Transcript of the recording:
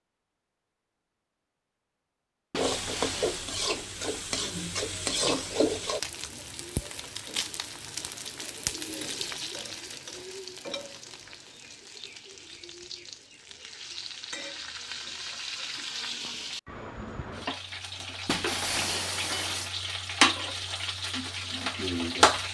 (no speech)